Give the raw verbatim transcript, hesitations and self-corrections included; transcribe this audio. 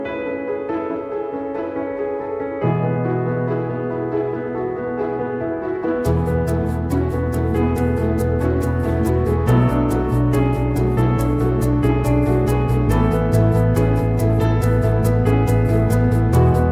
(no speech)